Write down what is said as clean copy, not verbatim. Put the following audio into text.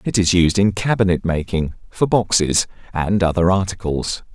It is used in cabinet making, for boxes and other articles.